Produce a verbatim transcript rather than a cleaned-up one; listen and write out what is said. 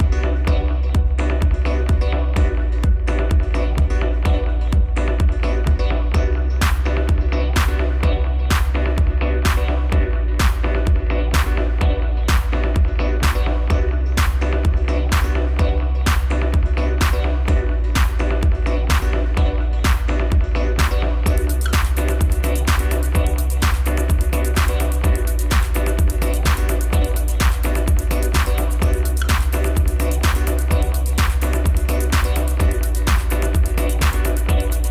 (no speech)